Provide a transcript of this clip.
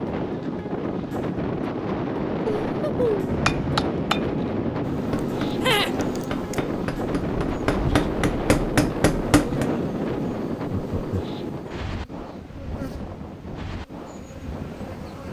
(no speech)